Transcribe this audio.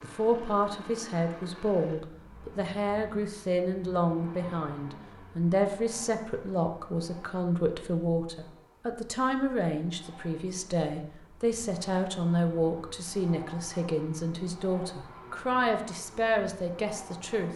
The forepart of his head was bald, but the hair grew thin and long behind, and every separate lock was a conduit for water. At the time arranged the previous day, they set out on their walk to see Nicholas Higgins and his daughter. A cry of despair as they guessed the truth